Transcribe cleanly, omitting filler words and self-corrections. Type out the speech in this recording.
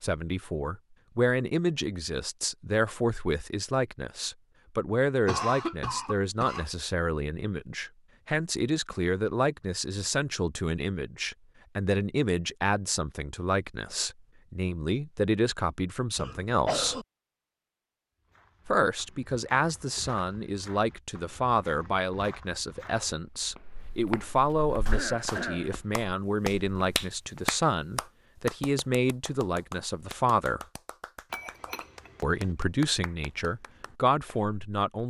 74. Where an image exists, there forthwith is likeness. But where there is likeness, there is not necessarily an image. Hence it is clear that likeness is essential to an image, and that an image adds something to likeness, namely, that it is copied from something else. First, because as the Son is like to the Father by a likeness of essence, it would follow of necessity, if man were made in likeness to the Son, that he is made to the likeness of the Father. For in producing nature, God formed not only